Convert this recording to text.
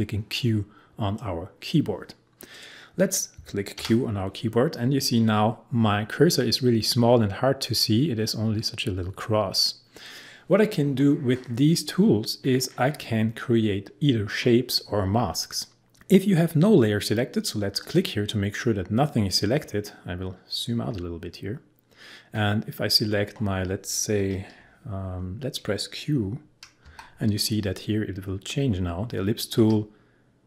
clicking Q on our keyboard. Let's click Q on our keyboard, and you see now my cursor is really small and hard to see. It is only such a little cross. What I can do with these tools is I can create either shapes or masks. If you have no layer selected, so let's click here to make sure that nothing is selected. I will zoom out a little bit here. And if I select my, let's say, let's press Q, and you see that here it will change now. The ellipse tool